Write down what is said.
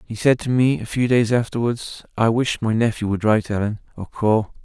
He said to me a few days afterwards, "I wish my nephew would write, Ellen, or call.